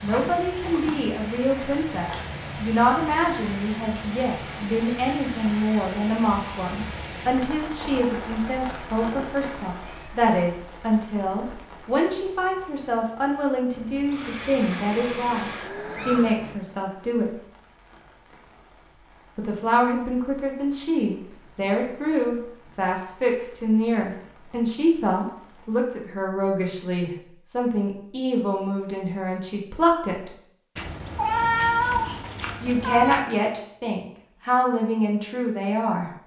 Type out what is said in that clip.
Nobody can be a real princess. Do not imagine we have yet been anything more than a mock one. Until she is a princess over herself. That is, until, when she finds herself unwilling to do the thing that is right, she makes herself do it. But the flower had been quicker than she. There it grew, fast fixed in the earth, and she thought, looked at her roguishly. Something evil moved in her, and she plucked it. You cannot yet think how living and true they are.